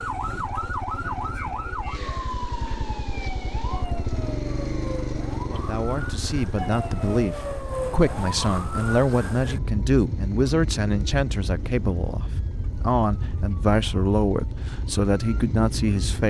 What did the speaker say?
Thou art to see, but not to believe. Quick, my son, and learn what magic can do, and wizards and enchanters are capable of. On, and Varsor lowered, so that he could not see his face.